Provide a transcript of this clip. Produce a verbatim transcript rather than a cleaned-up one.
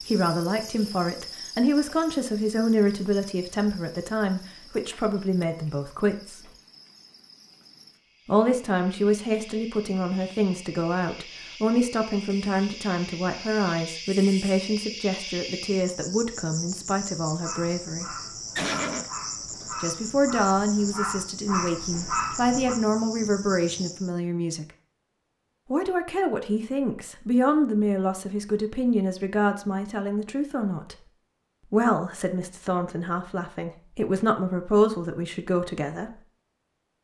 He rather liked him for it, and he was conscious of his own irritability of temper at the time, which probably made them both quits. All this time she was hastily putting on her things to go out, only stopping from time to time to wipe her eyes with an impatient gesture at the tears that would come in spite of all her bravery. Just before dawn he was assisted in waking by the abnormal reverberation of familiar music. Why do I care what he thinks, beyond the mere loss of his good opinion as regards my telling the truth or not? Well, said Mister Thornton, half laughing, it was not my proposal that we should go together.